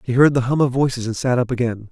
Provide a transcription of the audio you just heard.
He heard the hum of voices and sat up again.